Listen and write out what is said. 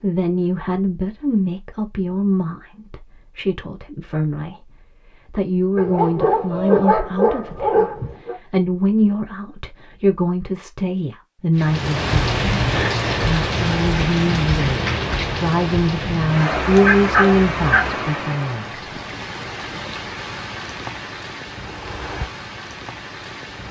"Then you had better make up your mind," she told him firmly, "that you are going to climb up out of there, and when you're out you're going to stay out the night is driving the clouds furiously and fast before you."